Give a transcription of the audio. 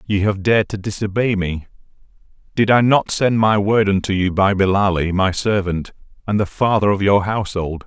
You have dared to disobey me. Did I not send my word unto you by Bilali, my servant, and the father of your household?